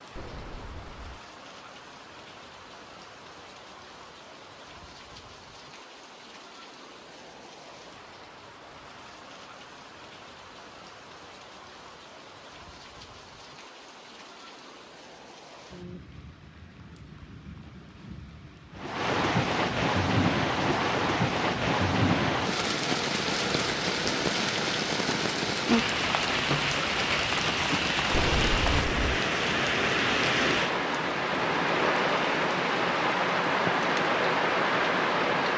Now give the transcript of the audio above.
(no speech)